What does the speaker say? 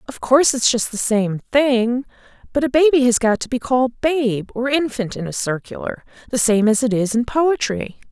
Of course it's just the same thing, but a baby has got to be called babe or infant in a circular, the same as it is in poetry.